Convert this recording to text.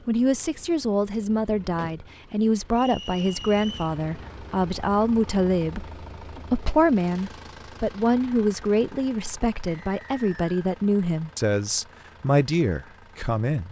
When he was 6 years old his mother died, and he was brought up by his grandfather, Abd al-Muttalib, a poor man, but one who was greatly respected by everybody that knew him. Says, "My dear, come in."